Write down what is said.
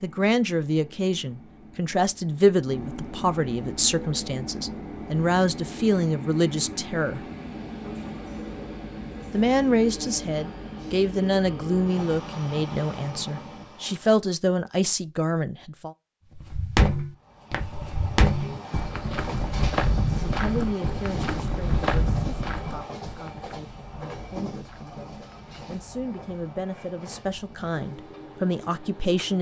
The grandeur of the occasion contrasted vividly with the poverty of its circumstances, and roused a feeling of religious terror. The man raised his head, gave the nun a gloomy look, and made no answer. She felt as though an icy garment had fallen. Pretending the appearance of a stranger was ceased the topic of conversation, and the acquaintance began, and soon became a benefit of a special kind, from the occupation